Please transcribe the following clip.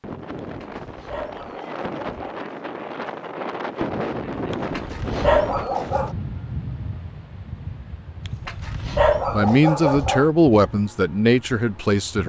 By means of the terrible weapons that nature had placed at